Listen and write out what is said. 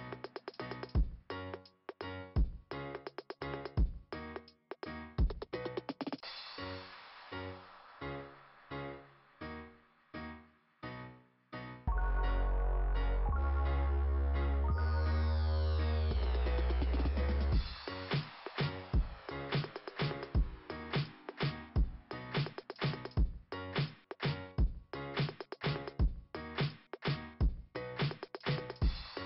(no speech)